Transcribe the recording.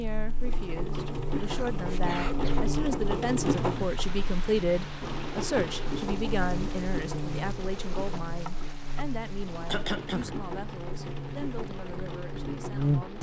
Pierre refused, but assured them that, as soon as the defenses of the fort should be completed, a search should be begun in earnest for the Appalachian gold mine, and that meanwhile 2 small vessels, then building on the river, should be sent along